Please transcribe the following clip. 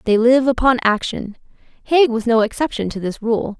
They live upon action. Haig was no exception to this rule.